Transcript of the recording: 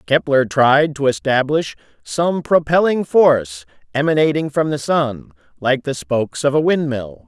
Kepler tried to establish some propelling force emanating from the sun, like the spokes of a windmill.